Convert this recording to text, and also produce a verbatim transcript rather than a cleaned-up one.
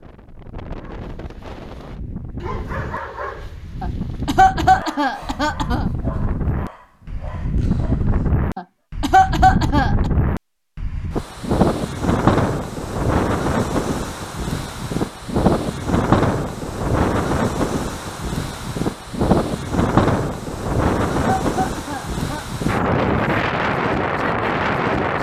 (no speech)